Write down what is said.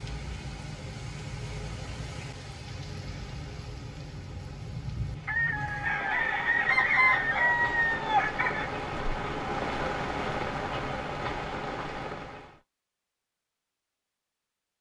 (no speech)